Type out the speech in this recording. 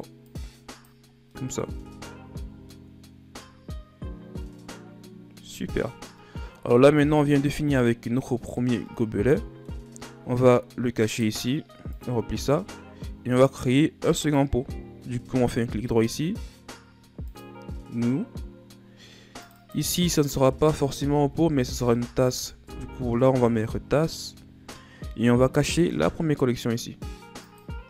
Comme ça. Super. Alors là maintenant on vient de finir avec notre premier gobelet. On va le cacher ici. On replie ça. Et on va créer un second pot. Du coup on fait un clic droit ici. Nous. Ici ça ne sera pas forcément un pot mais ce sera une tasse. Du coup là on va mettre tasse. Et on va cacher la première collection ici.